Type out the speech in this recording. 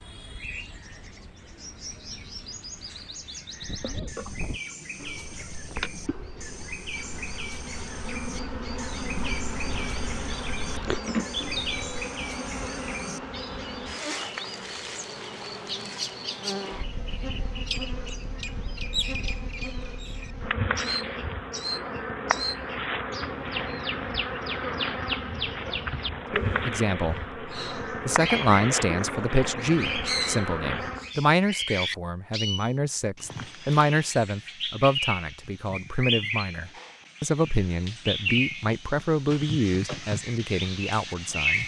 Example. The second line stands for the pitch G, simple name. The minor scale form having minor 6th and minor 7th above tonic to be called primitive minor. Is of opinion that B might preferably be used as indicating the outward sign.